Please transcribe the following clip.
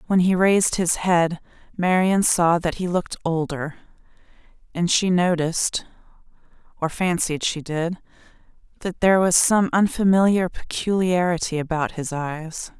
When he raised his head, Marian saw that he looked older, and she noticed, or fancied she did, that there was some unfamiliar peculiarity about his eyes.